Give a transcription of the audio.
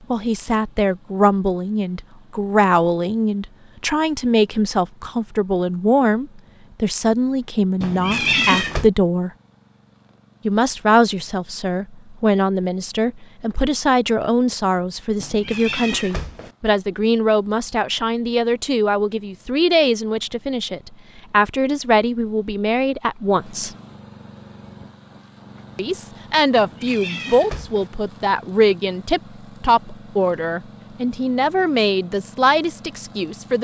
while he sat there grumbling and growling and trying to make himself comfortable and warm, there suddenly came a knock at the door. "You must rouse yourself, sir," went on the minister, "and put aside your own sorrows for the sake of your country. But as the green robe must outshine the other two, I will give you 3 days in which to finish it. After it is ready, we will be married at once. And a few bolts will put that rig in tip-top order." And he never made the slightest excuse for